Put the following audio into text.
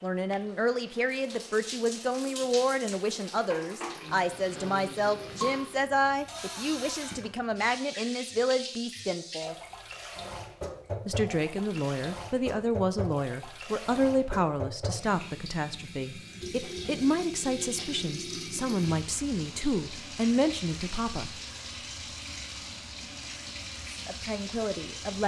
Learning at an early period that virtue was its only reward and a wish in others, I says to myself, Jim, says I, if you wishes to become a magnate in this village, be sinful. Mr. Drake and the lawyer, for the other was a lawyer, were utterly powerless to stop the catastrophe. It might excite suspicions. Someone might see me, too, and mention it to Papa. Of tranquility, of